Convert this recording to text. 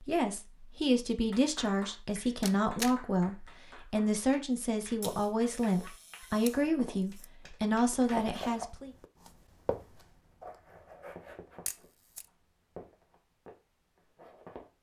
Yes, he is to be discharged as he cannot walk well, and the surgeon says he will always limp. I agree with you, and also that it has